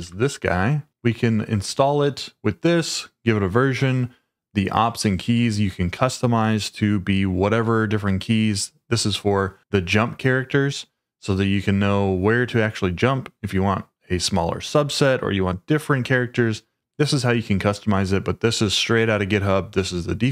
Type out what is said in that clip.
this guy. We can install it with this, give it a version. The ops and keys you can customize to be whatever different keys. This is for the jump characters so that you can know where to actually jump. If you want a smaller subset or you want different characters, this is how you can customize it, but this is straight out of GitHub. This is the default.